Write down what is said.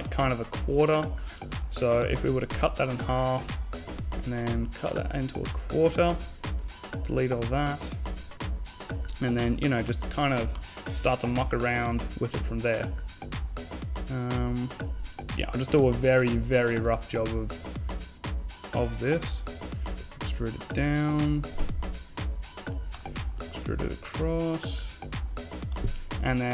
kind of a quarter. So if we were to cut that in half and then cut that into a quarter, delete all that, and then, you know, just kind of start to muck around with it from there. Yeah, I'll just do a very, very rough job of this. Extrude it down, extrude it across, and then